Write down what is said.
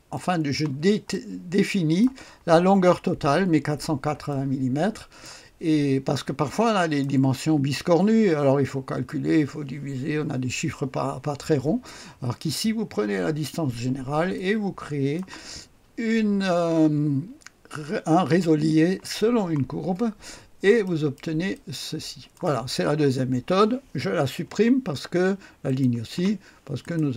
Enfin, je définis la longueur totale, mes 480 mm, et parce que parfois, on a des dimensions biscornues, alors il faut calculer, il faut diviser, on a des chiffres pas très ronds. Alors qu'ici, vous prenez la distance générale et vous créez un réseau lié selon une courbe, et vous obtenez ceci. Voilà, c'est la deuxième méthode. Je la supprime parce que la ligne aussi, parce que nous